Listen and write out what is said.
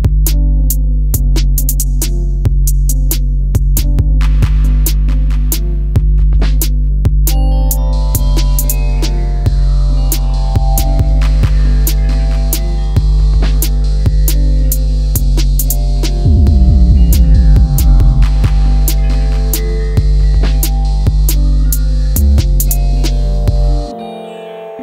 (no speech)